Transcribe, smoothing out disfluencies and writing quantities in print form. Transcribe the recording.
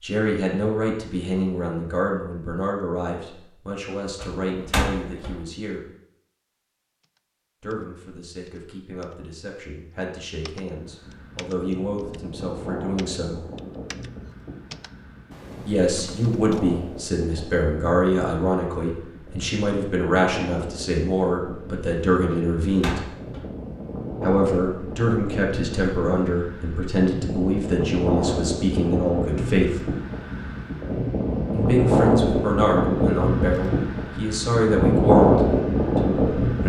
Jerry had no right to be hanging around the garden when Bernard arrived, much less to write and tell you that he was here. Durbin, for the sake of keeping up the deception, had to shake hands, although he loathed himself for doing so. Yes, you would be, said Miss Berengaria ironically, and she might have been rash enough to say more, but that Durham intervened. However, Durham kept his temper under and pretended to believe that Jonas was speaking in all good faith. In being friends with Bernard, went on Beryl, he is sorry that we quarreled.